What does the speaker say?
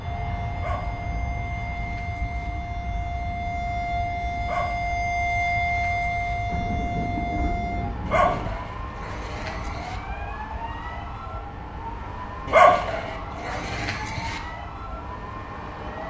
(no speech)